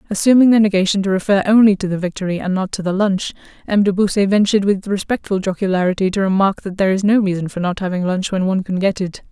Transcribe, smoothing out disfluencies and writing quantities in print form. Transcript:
Assuming the negation to refer only to the victory and not to the lunch, M. de Beausset ventured with respectful jocularity to remark that there is no reason for not having lunch when one can get it.